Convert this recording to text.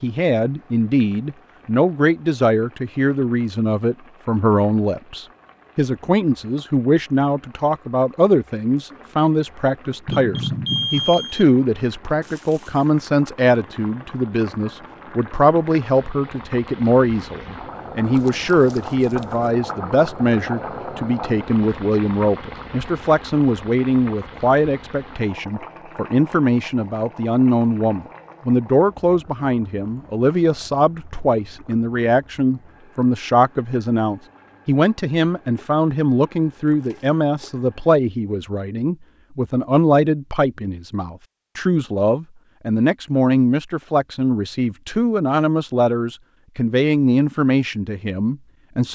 He had, indeed, no great desire to hear the reason of it from her own lips. His acquaintances, who wished now to talk about other things, found this practice tiresome. He thought, too, that his practical, common-sense attitude to the business would probably help her to take it more easily, and he was sure that he had advised the best measure to be taken with William Roper. Mr. Flexen was waiting with quiet expectation for information about the unknown woman. When the door closed behind him, Olivia sobbed twice in the reaction from the shock of his announcement. He went to him and found him looking through the MS of the play he was writing, with an unlighted pipe in his mouth. Truslove, and the next morning Mr. Flexen received 2 anonymous letters conveying the information to him, and